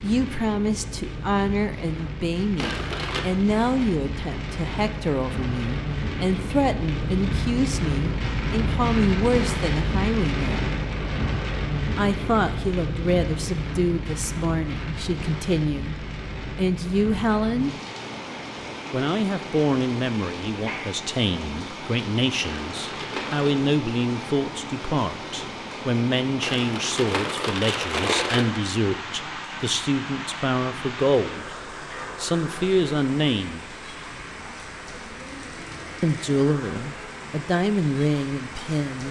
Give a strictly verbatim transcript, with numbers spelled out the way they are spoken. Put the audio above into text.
You promised to honor and obey me, and now you attempt to hector over me, and threaten and accuse me, and call me worse than a highwayman. I thought he looked rather subdued this morning, she continued. And you, Helen? When I have borne in memory what has tamed great nations, how ennobling thoughts depart, when men change swords for ledgers and desert the student's power for gold. Some fears unnamed. And jewelry, a diamond ring and pin